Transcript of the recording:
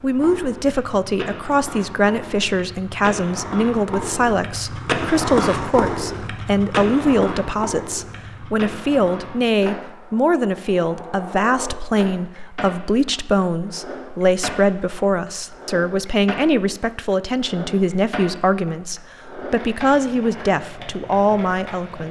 We moved with difficulty across these granite fissures and chasms mingled with silex, crystals of quartz, and alluvial deposits, when a field, nay, more than a field, a vast plain of bleached bones lay spread before us. Sir was paying any respectful attention to his nephew's arguments, but because he was deaf to all my eloquence,